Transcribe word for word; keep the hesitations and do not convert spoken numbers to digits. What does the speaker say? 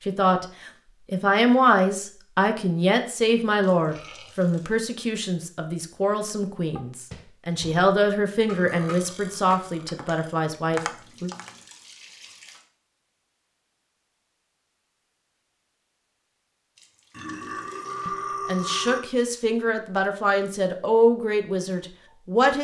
She thought, "If I am wise, I can yet save my lord from the persecutions of these quarrelsome queens." And she held out her finger and whispered softly to the butterfly's wife. And shook his finger at the butterfly and said, "Oh, great wizard, what